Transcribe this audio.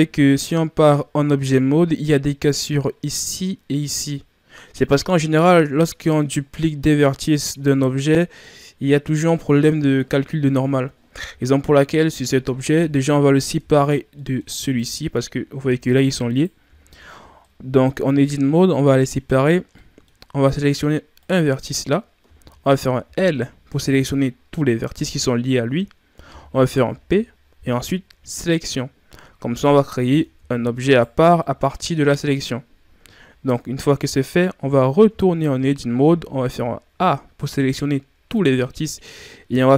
Et que si on part en objet mode, il y a des cassures ici et ici. C'est parce qu'en général, lorsqu'on duplique des vertices d'un objet, il y a toujours un problème de calcul de normal. Raison pour laquelle, sur cet objet, déjà on va le séparer de celui-ci, parce que vous voyez que là ils sont liés. Donc en edit mode, on va les séparer. On va sélectionner un vertice là. On va faire un L pour sélectionner tous les vertices qui sont liés à lui. On va faire un P et ensuite sélection. Comme ça, on va créer un objet à part à partir de la sélection. Donc, une fois que c'est fait, on va retourner en Edit Mode. On va faire un A pour sélectionner tous les vertices. Et on va